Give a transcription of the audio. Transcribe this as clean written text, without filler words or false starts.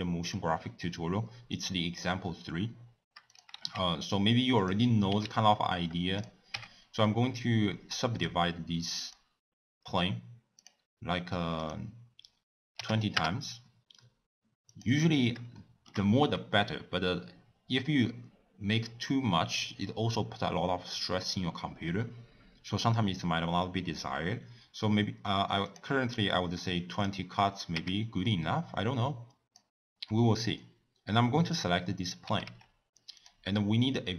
motion graphic tutorial. It's the example 3. So maybe you already know the kind of idea. So I'm going to subdivide this plane like 20 times. Usually the more the better, but if you make too much, it also puts a lot of stress in your computer. So sometimes it might not be desired. So maybe currently I would say 20 cuts may be good enough. I don't know. We will see. And I'm going to select this plane. And we need a